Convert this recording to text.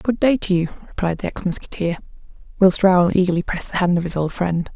"Good day to you," replied the ex-musketeer, whilst Raoul eagerly pressed the hand of his old friend.